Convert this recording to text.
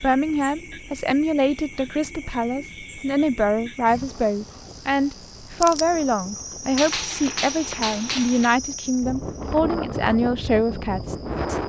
Birmingham has emulated the Crystal Palace and any borough rivals both, and, before very long, I hope to see every town in the United Kingdom holding its annual show of cats.